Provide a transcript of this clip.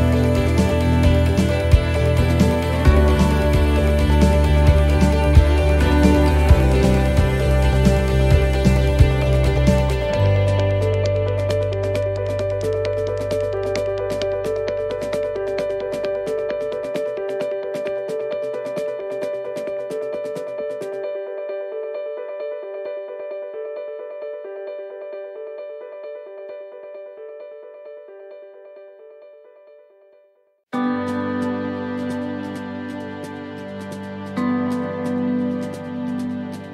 (no speech)